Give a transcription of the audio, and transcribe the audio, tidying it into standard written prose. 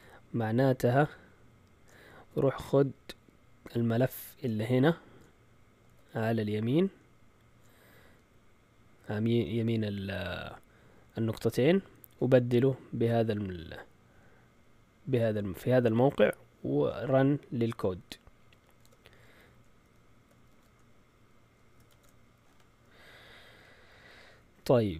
معناتها روح خد الملف اللي هنا على اليمين، يمين النقطتين، وبدله بهذا في هذا الموقع، ورن للكود. طيب